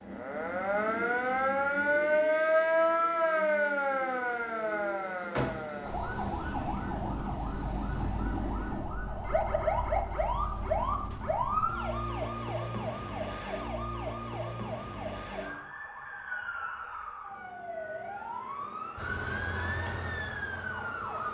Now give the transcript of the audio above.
(no speech)